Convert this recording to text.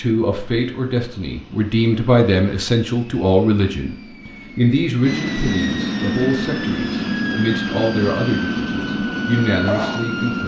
of fate or destiny were deemed by them essential to all religion. In these rigid opinions the whole sectaries, amidst all their other differences, unanimously concurred.